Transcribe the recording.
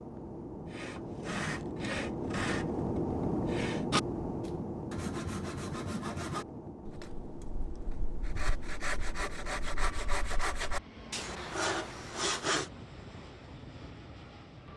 (no speech)